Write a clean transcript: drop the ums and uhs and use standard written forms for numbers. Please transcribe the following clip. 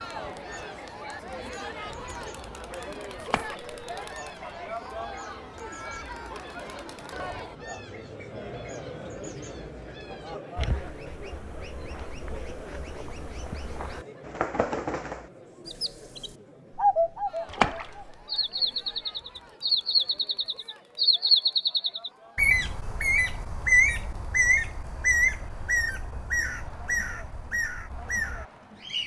(no speech)